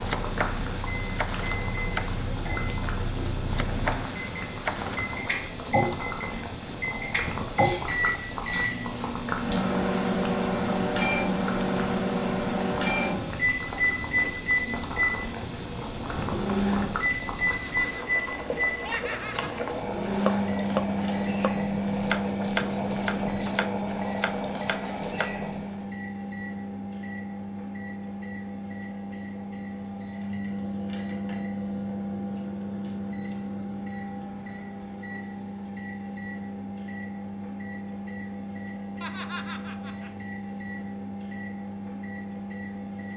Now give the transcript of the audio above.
(no speech)